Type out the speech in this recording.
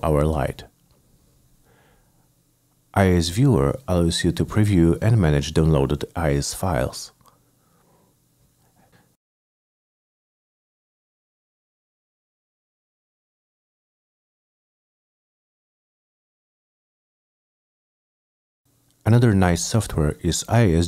our light. IIS Viewer allows you to preview and manage downloaded IIS files. Another nice software is IIS